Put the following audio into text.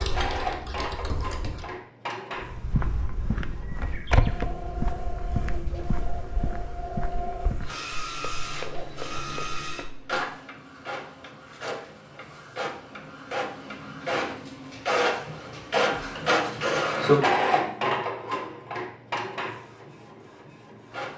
So